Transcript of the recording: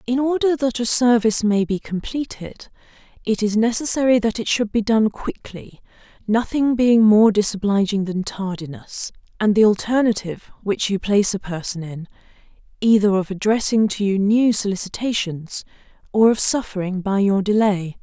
In order that a service may be completed, it is necessary that it should be done quickly, nothing being more disobliging than tardiness, and the alternative which you place a person in, either of addressing to you new solicitations, or of suffering by your delay.